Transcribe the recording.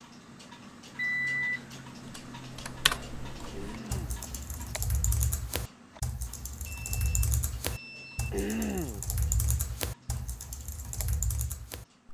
(no speech)